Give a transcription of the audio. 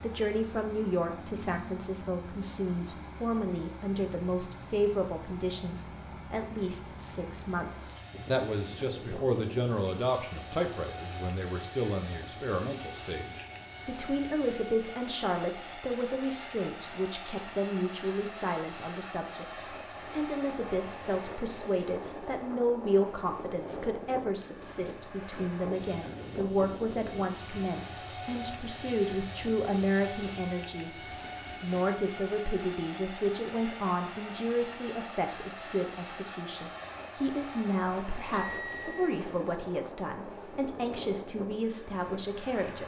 The journey from New York to San Francisco consumed, formally under the most favorable conditions, at least 6 months. That was just before the general adoption of typewriters, when they were still in the experimental stage. Between Elizabeth and Charlotte, there was a restraint which kept them mutually silent on the subject, and Elizabeth felt persuaded that no real confidence could ever subsist between them again. The work was at once commenced and pursued with true American energy, nor did the rapidity with which it went on injuriously affect its good execution. He is now perhaps sorry for what he has done, and anxious to re-establish a character.